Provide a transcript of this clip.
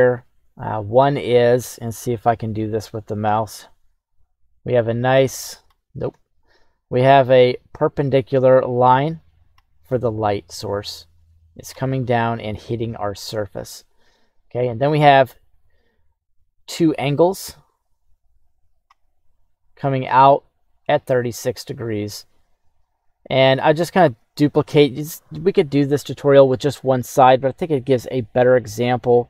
One is, and see if I can do this with the mouse. We have a nice, we have a perpendicular line for the light source. It's coming down and hitting our surface. Okay, and then we have two angles coming out at 36 degrees. And I just kind of duplicate. We could do this tutorial with just one side, but I think it gives a better example